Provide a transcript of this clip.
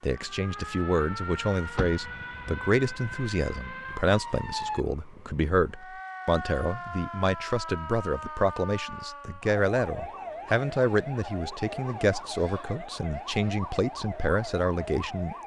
They exchanged a few words, of which only the phrase, "the greatest enthusiasm," pronounced by Mrs. Gould, could be heard. Montero, the "my trusted brother" of the proclamations, the guerrillero. Haven't I written that he was taking the guests' overcoats and changing plates in Paris at our legation